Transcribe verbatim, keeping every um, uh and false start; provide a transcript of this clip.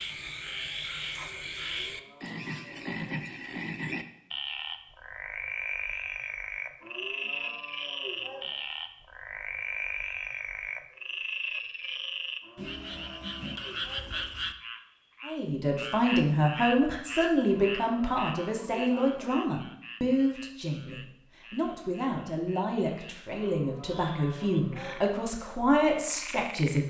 Afraid at finding her home suddenly become part of a celluloid drama, moved gently, not without a lilac trailing of tobacco fume, across quiet stretches of